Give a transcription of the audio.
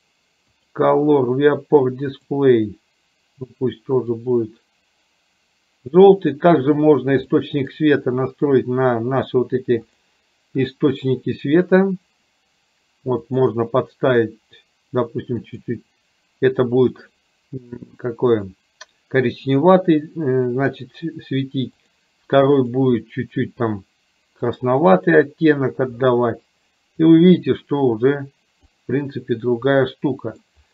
Color Viapor Display. Ну, пусть тоже будет желтый. Также можно источник света настроить на наши вот эти источники света. Вот можно подставить, допустим, чуть-чуть. Это будет какое? Коричневатый, значит, светить. Второй будет чуть-чуть там красноватый оттенок отдавать. И вы видите, что уже в принципе другая штука.